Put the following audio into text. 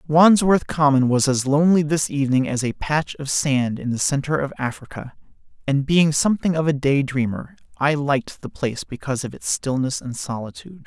Wandsworth Common was as lonely this evening as a patch of sand in the center of Africa, and being something of a daydreamer, I liked the place because of its stillness and solitude.